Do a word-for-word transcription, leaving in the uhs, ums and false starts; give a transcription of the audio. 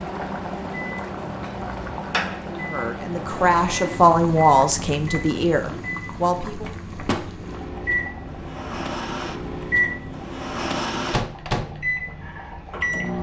heard, and the crash of falling walls came to the ear. While people